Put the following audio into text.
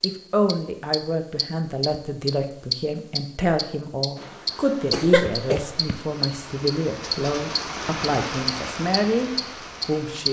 If only I were to hand the letter direct to him and tell him all. Could they really arrest me for my civilian flaw? Applied Princess Mary, whom she